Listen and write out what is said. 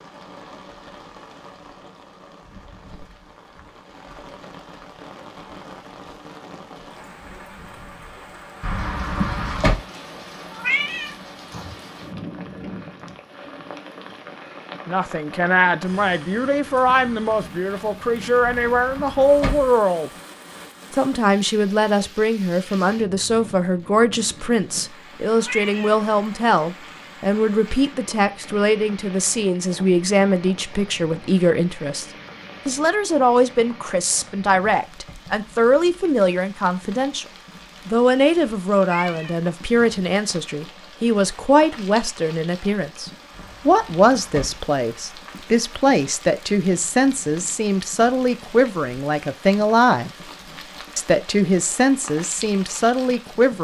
Nothing can add to my beauty, for I'm the most beautiful creature anywhere in the whole world. Sometimes she would let us bring her from under the sofa her gorgeous prints, illustrating Wilhelm Tell, and would repeat the text relating to the scenes as we examined each picture with eager interest. His letters had always been crisp and direct, and thoroughly familiar and confidential. Though a native of Rhode Island and of Puritan ancestry, he was quite Western in appearance. What was this place? This place that to his senses seemed subtly quivering like a thing alive. That to his senses seemed subtly quivering.